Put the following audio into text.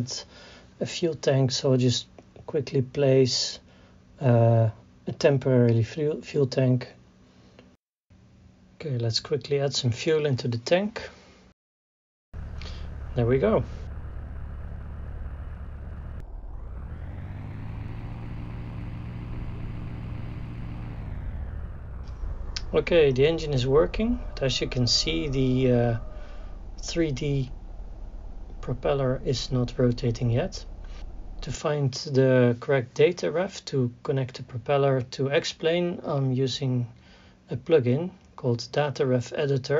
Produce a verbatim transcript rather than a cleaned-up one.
a fuel tank, so I'll just quickly place uh, a temporary fuel, fuel tank. Okay, let's quickly add some fuel into the tank. There we go. Okay, the engine is working. As you can see, the uh, three D propeller is not rotating yet. To find the correct data ref to connect the propeller to X-Plane, I'm using a plugin called Data Ref Editor.